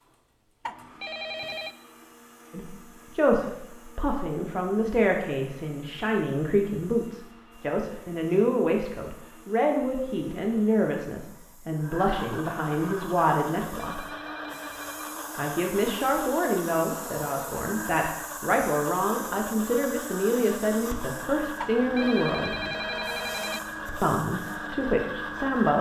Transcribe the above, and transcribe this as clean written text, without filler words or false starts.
Joseph, puffing from the staircase in shining, creaking boots. Joseph in a new waistcoat, red with heat and nervousness, and blushing behind his wadded neckcloth. "I give Miss Sharp warning, though," said Osborne, "that, right or wrong, I consider Miss Amelia Sedley the first singer in the world." Songs to which Sambo